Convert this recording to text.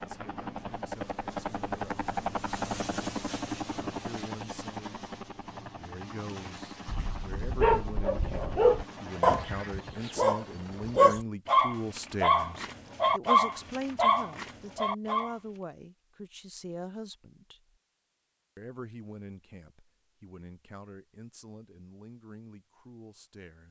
see it right for himself and see what we're up to. Hear one say, there he goes. Wherever he would encounter, he would encounter insolent and lingeringly cruel stares. It was explained to her that in no other way could she see her husband. Wherever he went in camp, he would encounter insolent and lingeringly cruel stares.